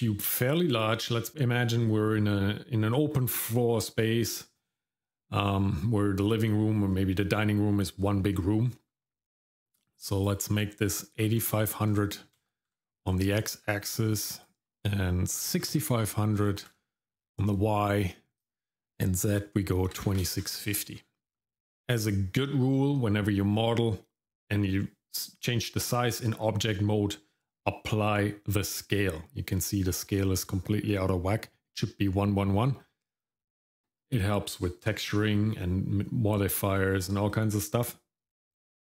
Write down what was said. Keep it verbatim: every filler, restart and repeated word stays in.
cube fairly large. Let's imagine we're in a in an open floor space um, where the living room or maybe the dining room is one big room. So let's make this eighty-five hundred on the x-axis and sixty-five hundred on the y, and z we go twenty-six fifty. As a good rule, whenever you model and you change the size in object mode, apply the scale. You can see the scale is completely out of whack. It should be one one one. It helps with texturing and modifiers and all kinds of stuff.